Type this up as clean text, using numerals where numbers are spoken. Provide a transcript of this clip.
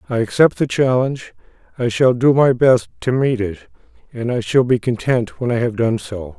I accept the challenge. I shall do my best to meet it, and I shall be content when I have done so.